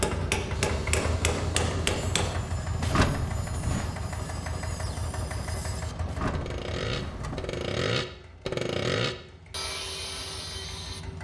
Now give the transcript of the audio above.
(no speech)